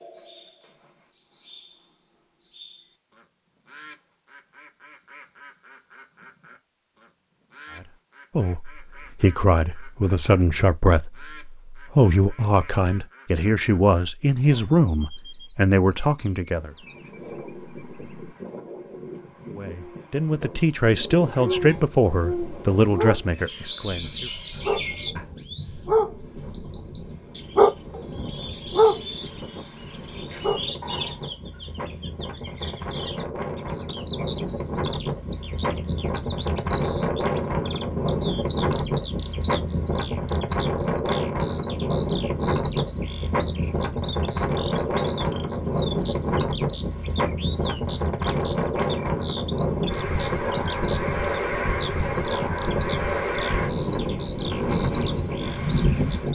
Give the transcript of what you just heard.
Oh," he cried, with a sudden sharp breath. "Oh, you are kind." Yet here she was, in his room, and they were talking together. Then with the tea tray still held straight before her, the little dressmaker exclaimed: